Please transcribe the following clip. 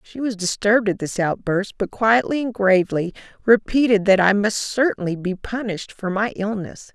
She was disturbed at this outburst, but quietly and gravely repeated that I must certainly be punished for my illness.